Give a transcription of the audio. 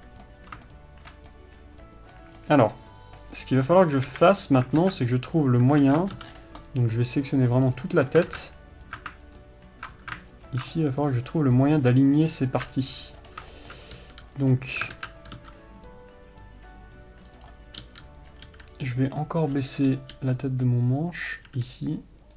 Alors, ce qu'il va falloir que je fasse maintenant, c'est que je trouve le moyen. Donc je vais sélectionner vraiment toute la tête. Ici, il va falloir que je trouve le moyen d'aligner ces parties. Donc, je vais encore baisser la tête de mon manche, ici.